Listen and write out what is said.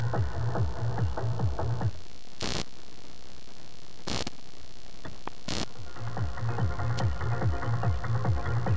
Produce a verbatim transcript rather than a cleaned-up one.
(no speech)